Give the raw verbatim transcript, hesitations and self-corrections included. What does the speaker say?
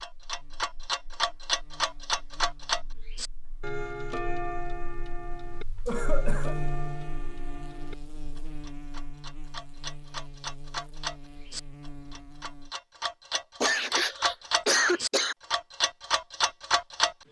(no speech)